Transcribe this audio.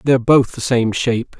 They're both the same shape.